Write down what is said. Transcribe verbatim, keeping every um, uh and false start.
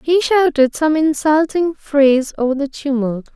He shouted some insulting phrase over the tumult.